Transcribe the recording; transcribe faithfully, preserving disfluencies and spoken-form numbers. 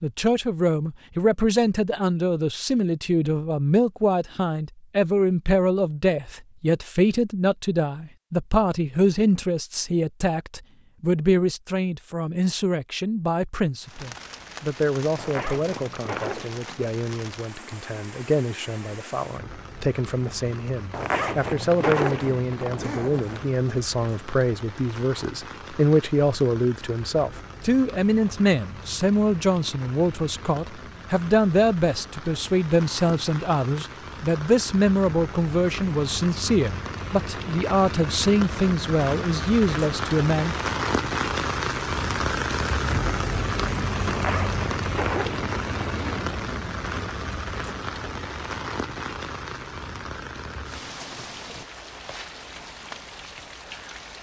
The Church of Rome he represented under the similitude of a milk white hind, ever in peril of death, yet fated not to die. The party whose interests he attacked would be restrained from insurrection by principle. But there was also a poetical contest in which the Ionians went to contend, again as shown by the following, taken from the same hymn. After celebrating the Delian dance of the women, he ends his song of praise with these verses, in which he also alludes to himself. Two eminent men, Samuel Johnson and Walter Scott, have done their best to persuade themselves and others that this memorable conversion was sincere, but the art of saying things well is useless to a man